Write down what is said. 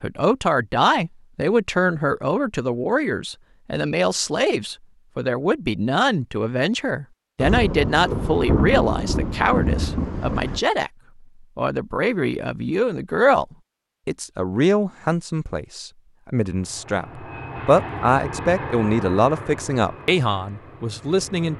Could Otar die, they would turn her over to the warriors and the male slaves, for there would be none to avenge her. Then I did not fully realize the cowardice of my Jeddak, or the bravery of you and the girl. It's a real handsome place, admitted Strap, but I expect it will need a lot of fixing up. Ahan was listening in